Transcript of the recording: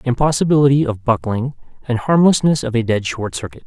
impossibility of buckling, and harmlessness of a dead short circuit.